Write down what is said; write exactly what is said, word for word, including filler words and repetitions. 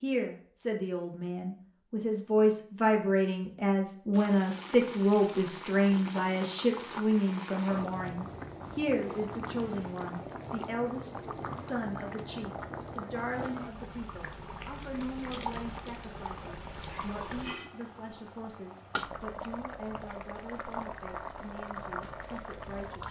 "Here," said the old man, with his voice vibrating as when a thick rope is strained by a ship swinging from her moorings, "here is the chosen one, the eldest son of the chief, the darling of the people. Offer no more bloody sacrifices, nor eat the flesh of horses, but do as our brother Boniface commands you, keep it righteous."